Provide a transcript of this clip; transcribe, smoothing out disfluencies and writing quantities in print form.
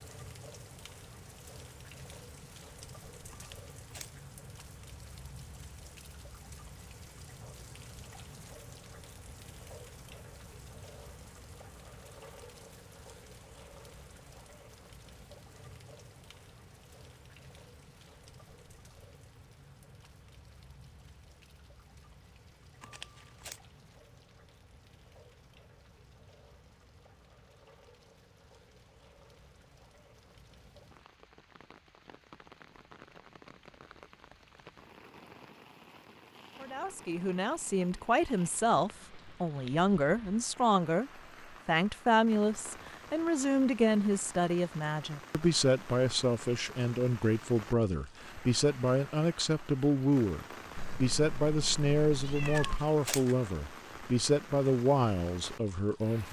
Twardowski, who now seemed quite himself, only younger and stronger, thanked Famulus and resumed again his study of magic. Beset by a selfish and ungrateful brother, beset by an unacceptable wooer, beset by the snares of a more powerful lover, beset by the wiles of her own